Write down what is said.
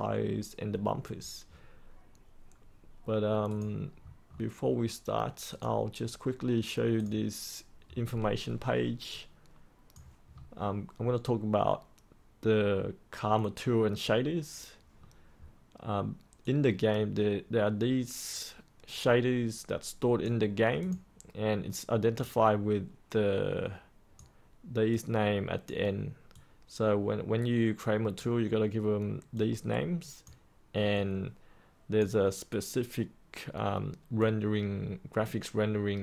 highs and the bumpers. But before we start, I'll just quickly show you this information page. I'm going to talk about the Karma tool and shaders. In the game, there are these shaders that's stored in the game, and it's identified with these name at the end. So when you create a tool, you gotta give them these names, and there's a specific graphics rendering